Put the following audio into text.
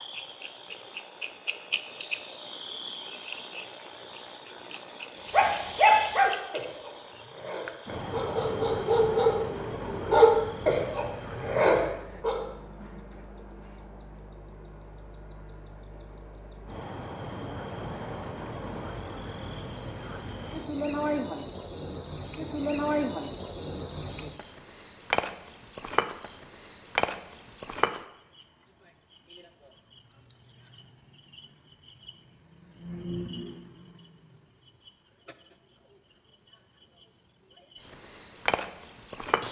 (no speech)